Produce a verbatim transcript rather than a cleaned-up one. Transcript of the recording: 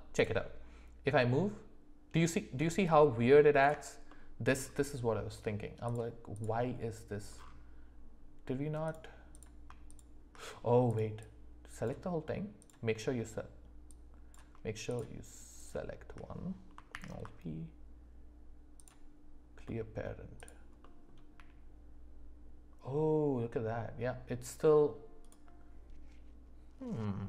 check it out. If I move, do you see, do you see how weird it acts? This, this is what I was thinking. I'm like, why is this? Did we not? Oh, wait, select the whole thing. Make sure you set, make sure you select one, Alt P, clear parent. Oh, look at that. Yeah, it's still, hmm.